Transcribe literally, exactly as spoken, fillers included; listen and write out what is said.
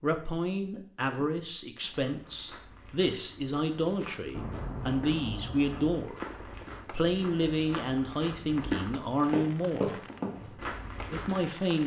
rapine, avarice, expense, this is idolatry, and these we adore. Plain living and high thinking are no more. If my fame